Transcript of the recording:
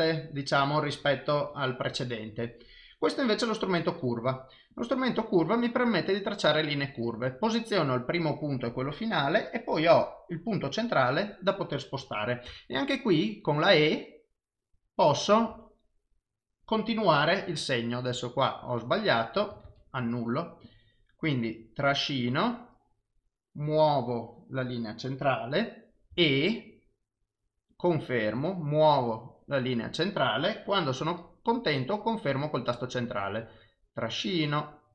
diciamo, rispetto al precedente. Questo invece è lo strumento curva. Lo strumento curva mi permette di tracciare linee curve. Posiziono il primo punto e quello finale e poi ho il punto centrale da poter spostare. E anche qui con la E posso continuare il segno. Adesso qua ho sbagliato, annullo. Quindi trascino, muovo la linea centrale e confermo, muovo la linea centrale. Quando sono contento confermo col tasto centrale. Trascino,